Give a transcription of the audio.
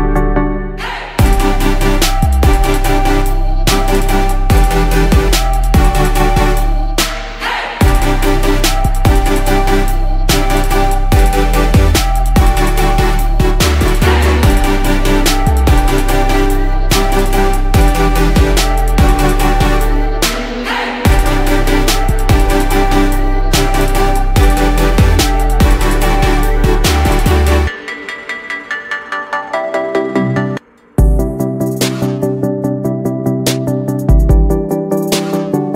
(no speech)